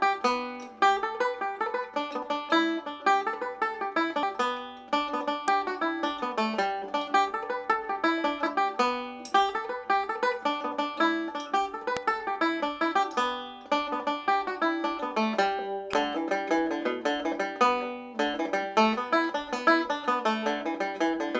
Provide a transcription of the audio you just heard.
(no speech)